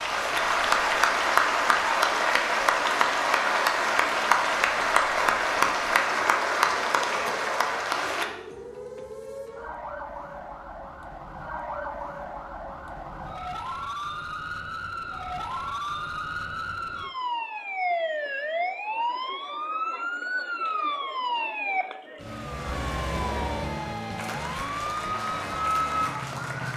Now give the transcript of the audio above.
(no speech)